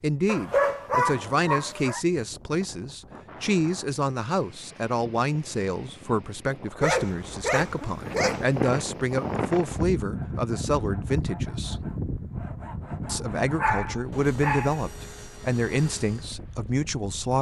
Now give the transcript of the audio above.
Indeed, in such vinous caseous places, cheese is on the house at all wine sales for prospective customers to snack upon, and thus bring out the full flavor of the cellared vintages. Of agriculture would have been developed, and their instincts of mutual slaughter